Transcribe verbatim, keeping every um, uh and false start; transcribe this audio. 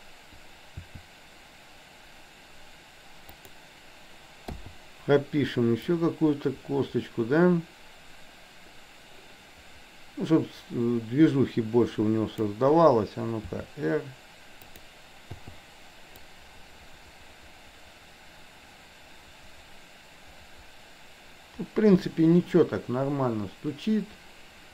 Пропишем еще какую-то косточку, да? Ну, чтобы движухи больше у него создавалось. А ну-ка, R. В принципе, ничего, так нормально стучит.